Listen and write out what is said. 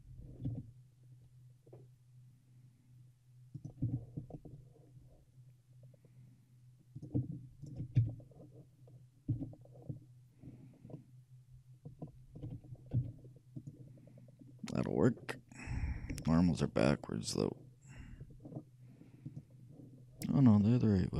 That'll work. Normals are backwards though. Oh no, they're the right way.